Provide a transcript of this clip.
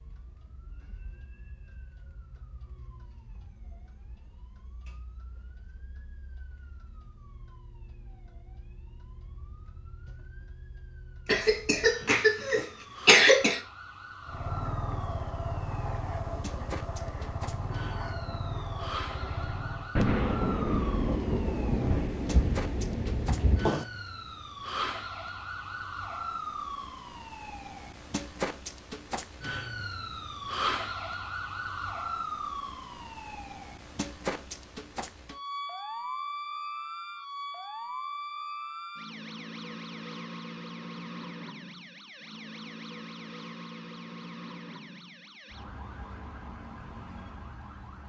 (no speech)